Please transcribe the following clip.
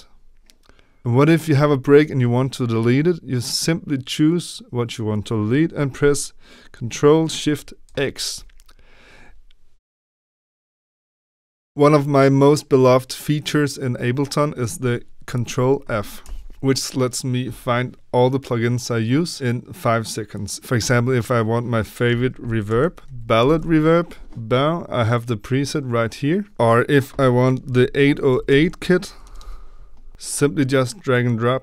What if you have a break and you want to delete it? You simply choose what you want to delete and press Ctrl-Shift-X. One of my most beloved features in Ableton is the Ctrl-F, which lets me find all the plugins I use in 5 seconds. For example, if I want my favorite reverb, ballad reverb, bam, I have the preset right here. Or if I want the 808 kit, simply just drag and drop